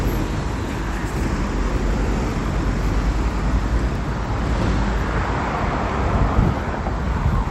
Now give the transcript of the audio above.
(no speech)